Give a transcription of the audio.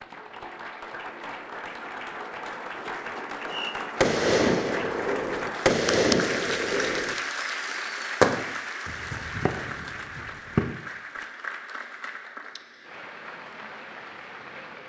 (no speech)